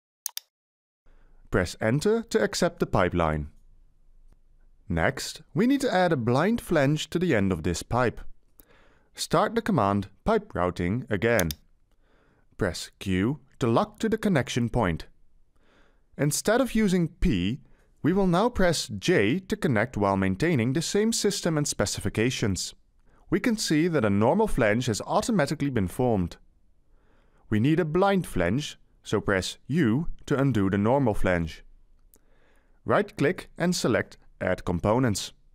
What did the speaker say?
Press Enter to accept the pipeline. Next, we need to add a blind flange to the end of this pipe. Start the command pipe routing again. Press Q to lock to the connection point. Instead of using P, we will now press J to connect while maintaining the same system and specifications. We can see that a normal flange has automatically been formed. We need a blind flange, so press U to undo the normal flange. Right-click and select Add Components.